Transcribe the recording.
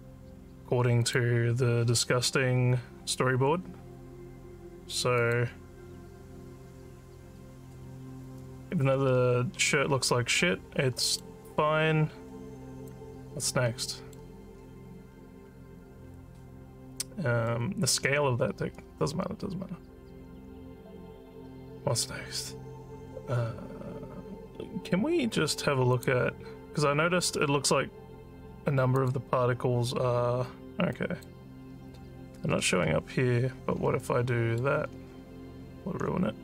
according to the disgusting storyboard. So even though the shirt looks like shit, it's fine. What's next? The scale of that thing doesn't matter, doesn't matter. What's next? Can we just have a look at, because I noticed it looks like a number of the particles are okay. They're not showing up here, but what if I do that? Will it ruin it?